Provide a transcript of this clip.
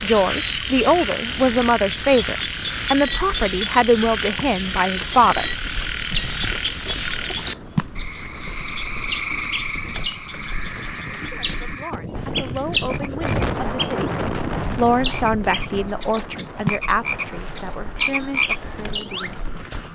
George, the older, was the mother's favorite, and the property had been willed to him by his father. Lawrence at the low open window of the city. Lawrence found Bessie in the orchard under apple trees that were pyramids of pretty blue.